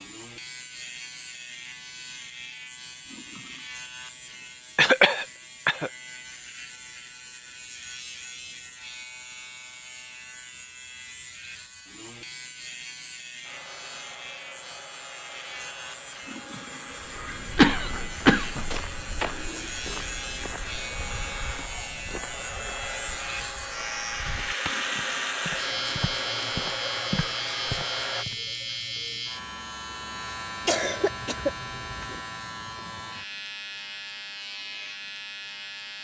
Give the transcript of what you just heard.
(no speech)